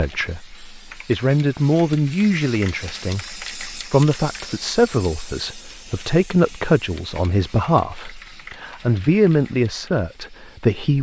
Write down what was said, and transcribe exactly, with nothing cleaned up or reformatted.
adventure is rendered more than usually interesting from the fact that several authors have taken up cudgels on his behalf and vehemently assert that he